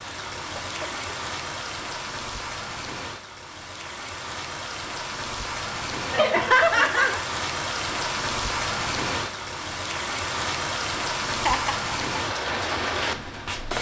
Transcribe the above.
(no speech)